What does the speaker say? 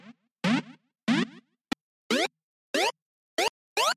(no speech)